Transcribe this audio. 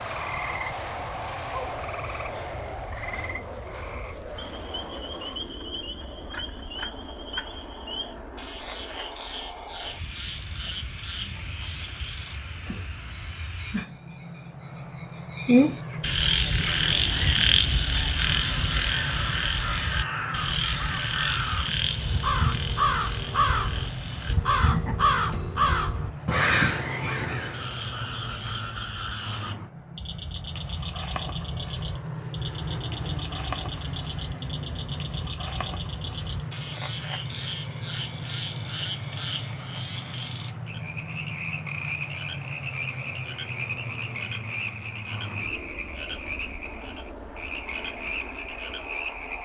Hmm?